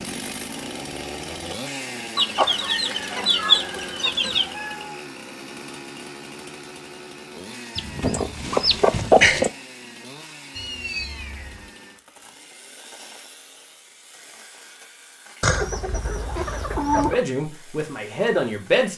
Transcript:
Bedroom with my head on your bed.